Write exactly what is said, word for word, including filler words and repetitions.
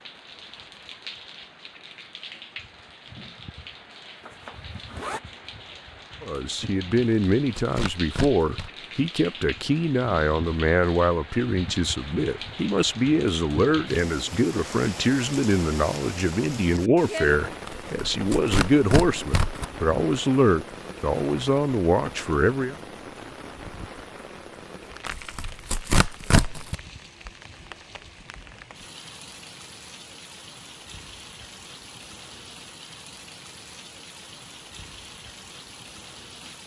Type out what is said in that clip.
As he had been in many times before, he kept a keen eye on the man while appearing to submit. He must be as alert and as good a frontiersman in the knowledge of Indian warfare as he was a good horseman, but always alert, always on the watch for every...